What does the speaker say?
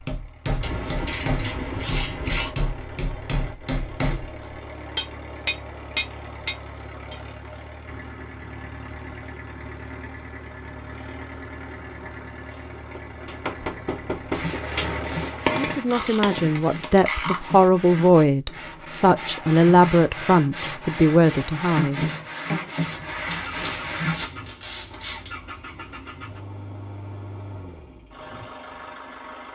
I could not imagine what depth of horrible void such an elaborate front could be worthy to hide.